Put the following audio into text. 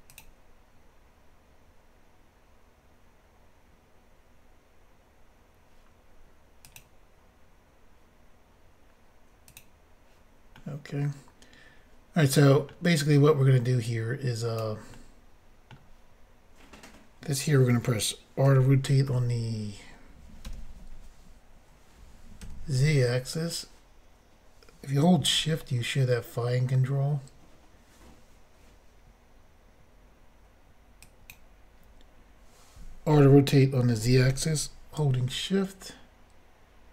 Okay. All right, so basically what we're going to do here is this here, we're going to press R to rotate on the Z-axis. If you hold shift, you should have fine control. R to rotate on the Z-axis, holding shift.